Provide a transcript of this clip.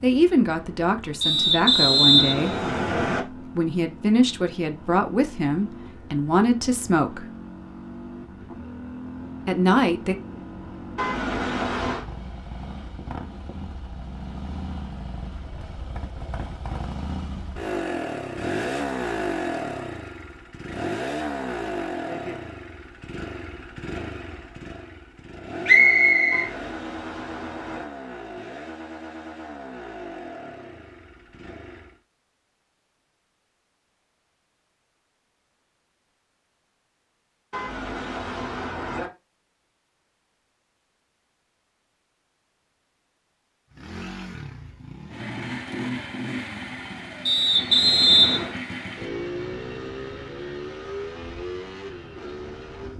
They even got the doctor some tobacco one day when he had finished what he had brought with him and wanted to smoke. At night, they